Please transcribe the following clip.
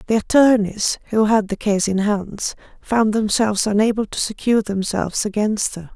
The attorneys who had the case in hands found themselves unable to secure themselves against her.